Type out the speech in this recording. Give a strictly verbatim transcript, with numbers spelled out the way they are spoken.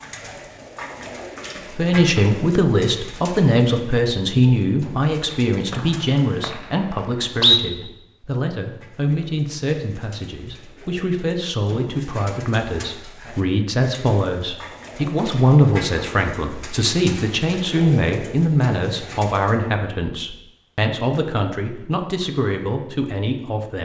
Furnish him with a list of the names of persons he knew I experienced to be generous and public-spirited. The letter, omitting certain passages which referred solely to private matters, reads as follows. "It was wonderful," says Franklin, "to see the change soon made in the manners of our inhabitants, and of the country not disagreeable to any of them.